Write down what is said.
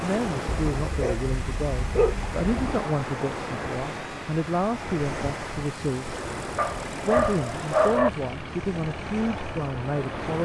Man was still not very willing to go, but he did not want to get shipwrecked, and at last he went back to the sea. Went in and saw his wife sitting on a huge throne made of solid